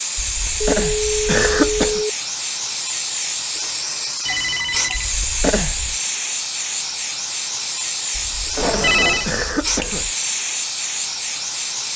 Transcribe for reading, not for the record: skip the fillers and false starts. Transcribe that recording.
(no speech)